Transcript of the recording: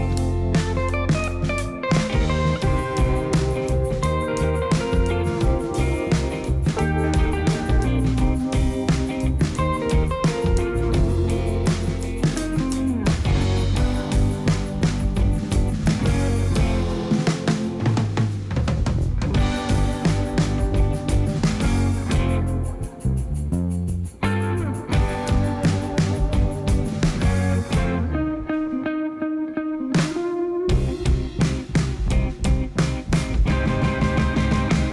(no speech)